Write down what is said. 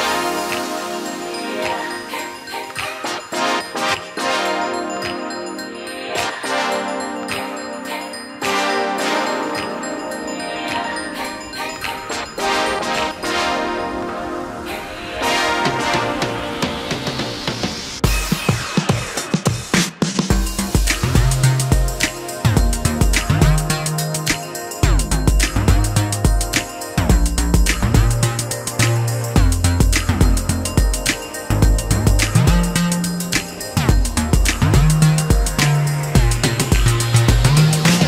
(no speech)